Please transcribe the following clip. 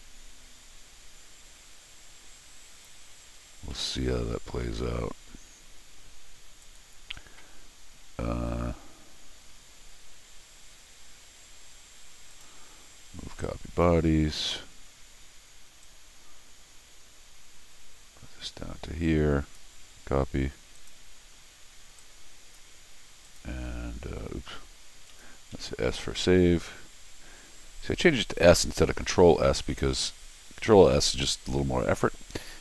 We'll see how that plays out. Move copy bodies. Put this down to here. Copy. And oops. That's S for save. See, I changed it to S instead of Control S because Control S is just a little more effort.